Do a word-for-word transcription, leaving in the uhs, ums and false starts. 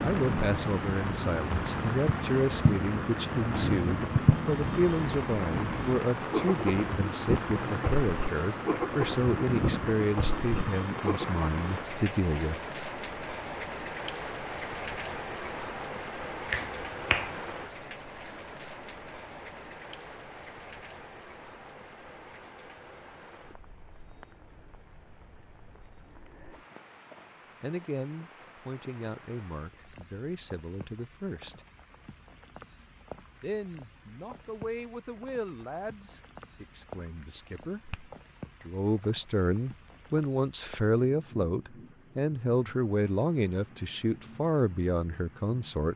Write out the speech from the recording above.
I will pass over in silence the rapturous meeting which ensued, for the feelings of all were of too deep and sacred a character for so inexperienced a pen as mine to deal with. And again, pointing out a mark very similar to the first. "Then knock away with a will, lads," exclaimed the skipper, drove astern when once fairly afloat, and held her way long enough to shoot far beyond her consort